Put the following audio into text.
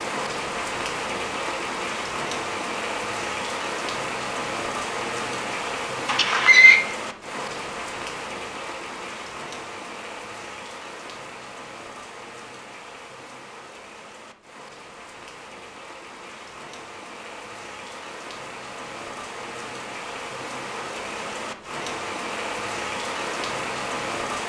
(no speech)